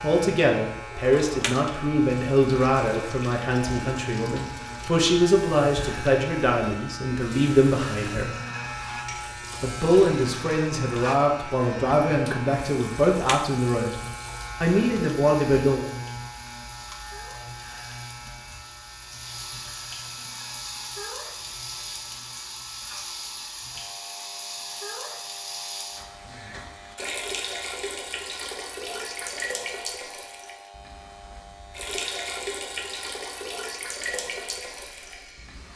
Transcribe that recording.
Altogether, Paris did not prove an Eldorado for my handsome countrywoman, for she was obliged to pledge her diamonds and to leave them behind her. The bull and his friends had arrived while the driver and conductor were both out on the road. I needed the Bois de Verdon.